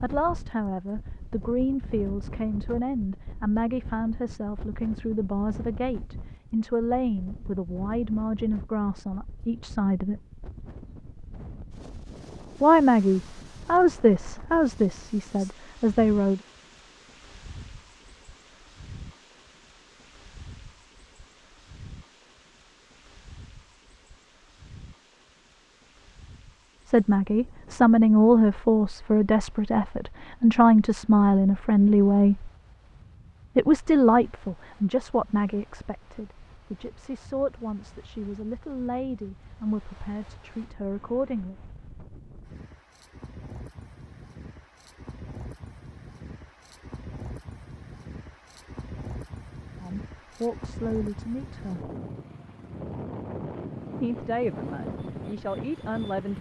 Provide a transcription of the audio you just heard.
At last, however, the green fields came to an end, and Maggie found herself looking through the bars of a gate into a lane with a wide margin of grass on each side of it. "Why, Maggie, how's this?" he said as they rode. Said Maggie, summoning all her force for a desperate effort and trying to smile in a friendly way. It was delightful, and just what Maggie expected. The gypsies saw at once that she was a little lady and were prepared to treat her accordingly. Tom walked slowly to meet her. 10th day of the month, ye shall eat unleavened